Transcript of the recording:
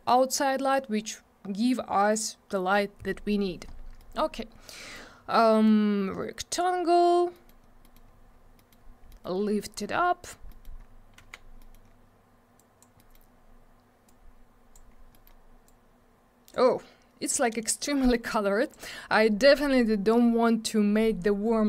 outside light, which give us the light that we need. Okay, rectangle, lift it up. Oh, it's like extremely colored. I definitely don't want to make the worm